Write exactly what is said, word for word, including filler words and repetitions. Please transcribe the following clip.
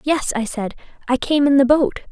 "Yes," I said. "I came in the boat."